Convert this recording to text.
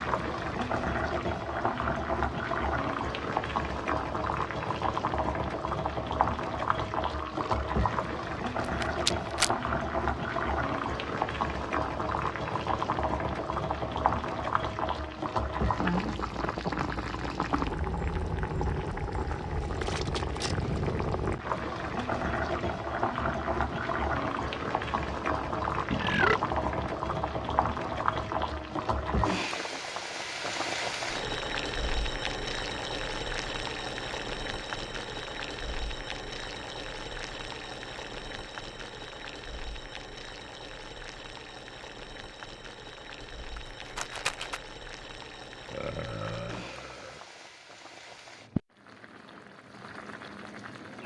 (no speech)